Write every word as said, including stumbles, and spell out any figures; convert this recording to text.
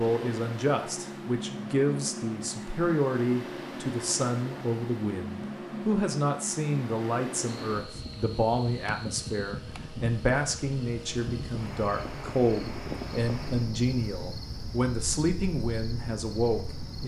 is unjust, which gives the superiority to the sun over the wind. Who has not seen the lightsome earth, the balmy atmosphere, and basking nature become dark, cold, and ungenial, when the sleeping wind has awoke